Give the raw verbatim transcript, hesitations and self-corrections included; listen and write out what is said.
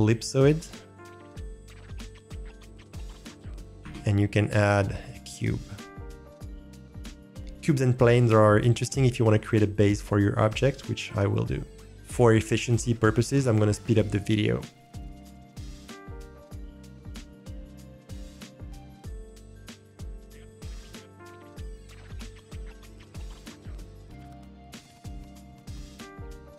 ellipsoid. And you can add a cube. Cubes and planes are interesting if you want to create a base for your object, which I will do. For efficiency purposes, I'm going to speed up the video.